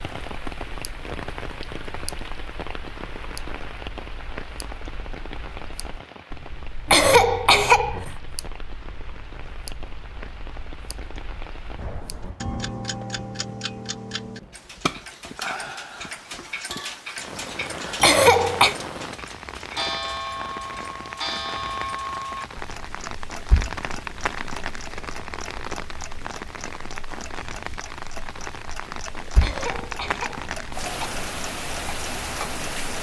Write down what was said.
(no speech)